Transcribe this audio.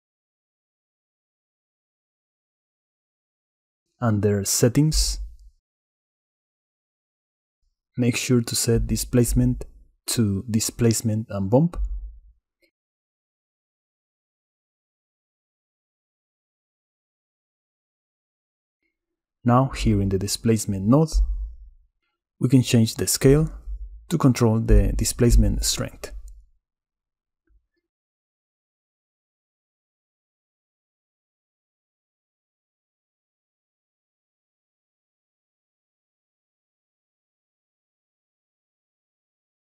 Under Settings, make sure to set Displacement to Displacement and Bump. Now here in the Displacement node, we can change the scale to control the displacement strength.